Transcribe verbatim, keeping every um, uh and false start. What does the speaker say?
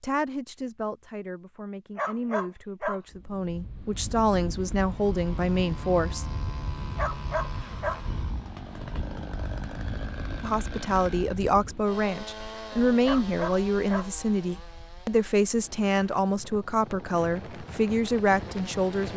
Tad hitched his belt tighter before making any move to approach the pony, which Stallings was now holding by main force. The hospitality of the Oxbow Ranch and remain here while you are in the vicinity. Their faces tanned almost to a copper color, figures erect and shoulders